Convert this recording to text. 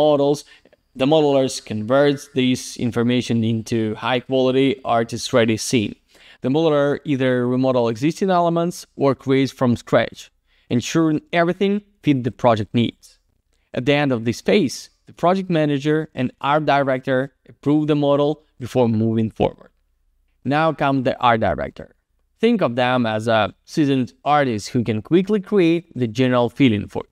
models. The modelers converts this information into high-quality, artist-ready scene. The modeler either remodels existing elements or creates from scratch, ensuring everything fits the project needs. At the end of this phase, the project manager and art director approve the model before moving forward. Now comes the art director. Think of them as a seasoned artist who can quickly create the general feeling for you.